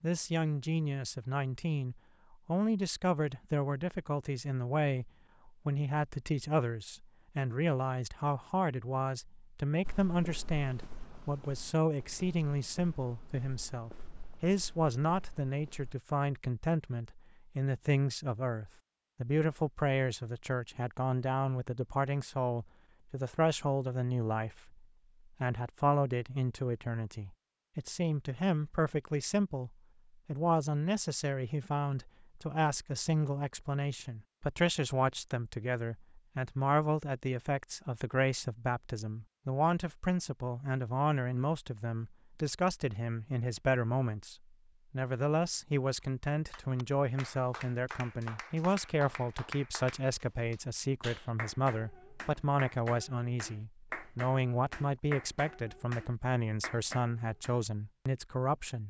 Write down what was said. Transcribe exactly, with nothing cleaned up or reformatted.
this young genius of nineteen only discovered there were difficulties in the way when he had to teach others, and realized how hard it was to make them understand what was so exceedingly simple to himself. His was not the nature to find contentment in the things of earth. The beautiful prayers of the Church had gone down with the departing soul to the threshold of the new life, and had followed it into eternity. It seemed to him perfectly simple. It was unnecessary, he found, to ask a single explanation. Patricius watched them together, and marveled at the effects of the grace of baptism. The want of principle and of honor in most of them disgusted him in his better moments. Nevertheless, he was content to enjoy himself in their company. He was careful to keep such escapades a secret from his mother, but Monica was uneasy, knowing what might be expected from the companions her son had chosen. In its corruption,